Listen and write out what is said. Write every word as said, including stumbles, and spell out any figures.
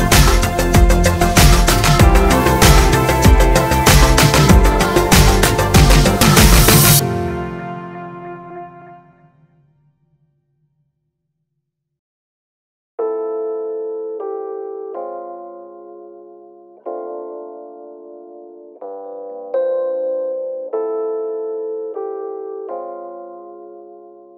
(no speech)